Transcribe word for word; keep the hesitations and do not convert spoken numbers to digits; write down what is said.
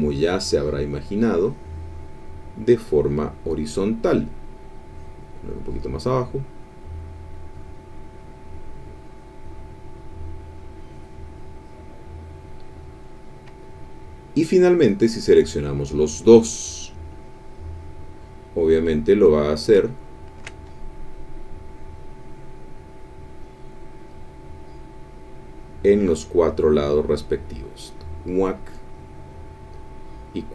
como ya se habrá imaginado, de forma horizontal. Un poquito más abajo. Y finalmente, si seleccionamos los dos, obviamente lo va a hacer en los cuatro lados respectivos.